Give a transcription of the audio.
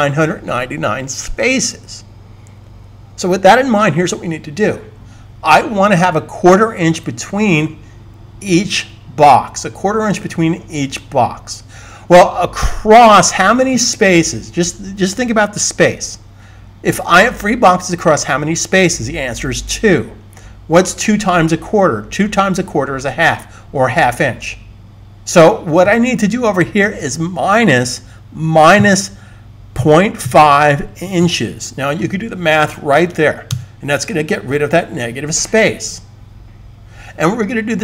999 spaces. So with that in mind, here's what we need to do. I want to have a 1/4 inch between each box, a 1/4 inch between each box. Well, across how many spaces? Just think about the space. If I have 3 boxes across how many spaces? The answer is 2. What's 2 times a 1/4? 2 times a 1/4 is a 1/2 or a 1/2 inch. So what I need to do over here is minus 0.5 inches. Now you could do the math right there, and that's going to get rid of that negative space. And we're going to do the